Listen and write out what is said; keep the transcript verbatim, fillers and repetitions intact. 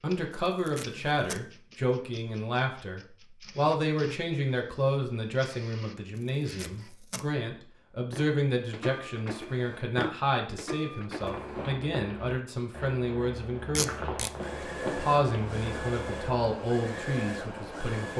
Under cover of the chatter, joking, and laughter, while they were changing their clothes in the dressing room of the gymnasium, Grant, observing the dejection Springer could not hide to save himself, again uttered some friendly words of encouragement, pausing beneath one of the tall old trees which was putting forth